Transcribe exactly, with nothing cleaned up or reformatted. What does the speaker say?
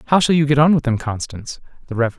How shall you get on with them, Constance? The Rev.